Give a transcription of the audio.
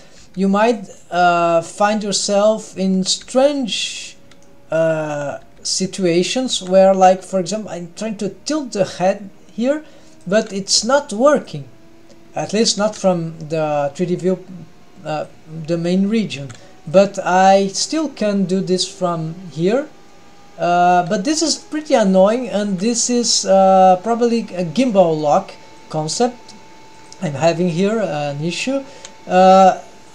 you might find yourself in strange situations where, like, for example, I'm trying to tilt the head here, but it's not working, at least not from the 3D view, the main region. But I still can do this from here, but this is pretty annoying, and this is probably a gimbal lock concept I'm having here, an issue.